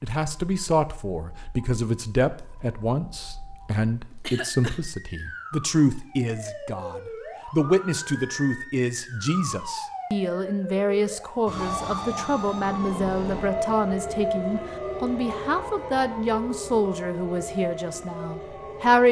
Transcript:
It has to be sought for because of its depth at once and its simplicity. The truth is God. The witness to the truth is Jesus. In various quarters of the trouble Mademoiselle Le Breton is taking on behalf of that young soldier who was here just now. Harry